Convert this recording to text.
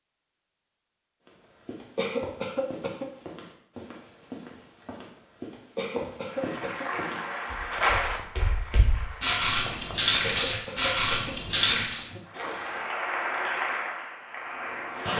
(no speech)